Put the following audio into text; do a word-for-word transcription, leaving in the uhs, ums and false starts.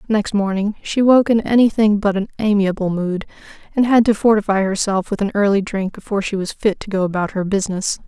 Next morning, she woke in anything but an amiable mood, and had to fortify herself with an early drink before she was fit to go about her business.